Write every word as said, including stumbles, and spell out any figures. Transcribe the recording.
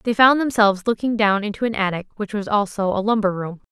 They found themselves looking down into an attic, which was also a lumber room.